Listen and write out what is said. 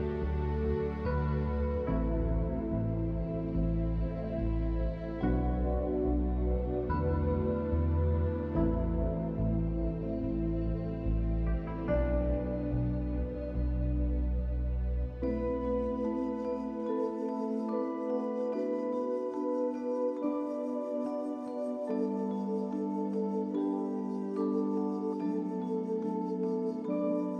(no speech)